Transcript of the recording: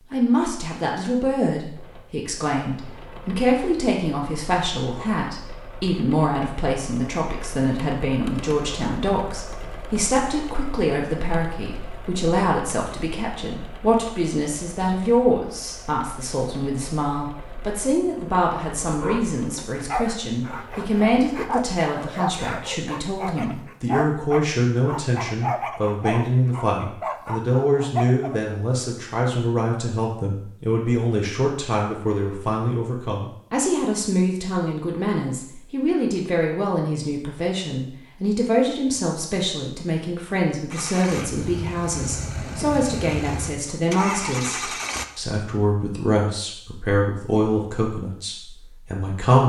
"I must have that little bird," he exclaimed, and carefully taking off his fashionable hat, even more out of place in the tropics than it had been on the Georgetown docks, he slapped it quickly over the parakeet, which allowed itself to be captured. "What business is that of yours?" asked the Sultan with a smile, but seeing that the barber had some reasons for his question, he commanded that the tale of the hunchback should be told him. The Iroquois showed no intention of abandoning the fight, and the Delawares knew that unless the tribesmen arrived to help them, it would be only a short time before they were finally overcome. As he had a smooth tongue and good manners, he really did very well in his new profession, and he devoted himself specially to making friends with the servants in big houses, so as to gain access to their masters. Afterward with rice prepared with oil of coconuts, and my comrade